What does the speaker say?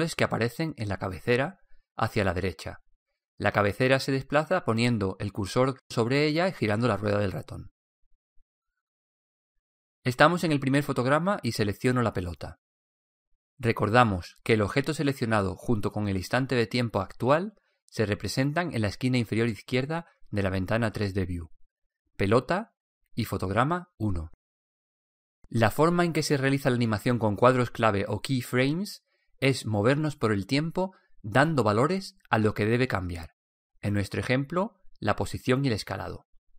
que aparecen en la cabecera hacia la derecha. La cabecera se desplaza poniendo el cursor sobre ella y girando la rueda del ratón. Estamos en el primer fotograma y selecciono la pelota. Recordamos que el objeto seleccionado junto con el instante de tiempo actual se representan en la esquina inferior izquierda de la ventana 3D View. Pelota y fotograma 1. La forma en que se realiza la animación con cuadros clave o keyframes es movernos por el tiempo dando valores a lo que debe cambiar. En nuestro ejemplo, la posición y el escalado.